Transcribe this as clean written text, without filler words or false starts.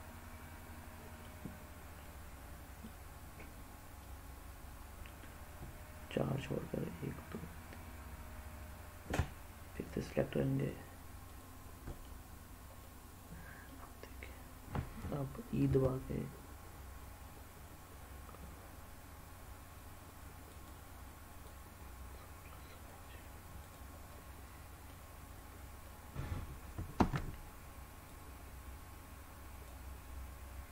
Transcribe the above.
4 छोड़कर 1 2 फिर से सिलेक्ट करेंगे। अब ई दबा के